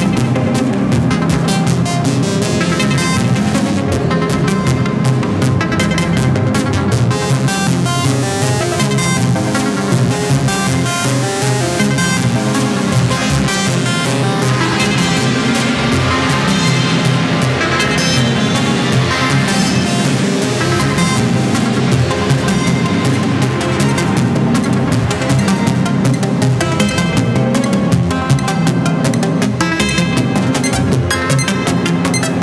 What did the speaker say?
(no speech)